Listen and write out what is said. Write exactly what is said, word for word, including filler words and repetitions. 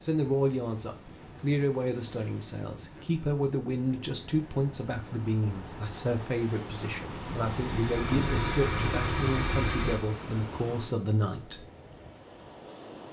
In the royal yards up, clear away the studding sails, keep her with the wind just two points abaft the beam. That's her favourite position, and I think we may give the slip to that ill country devil in the course of the night."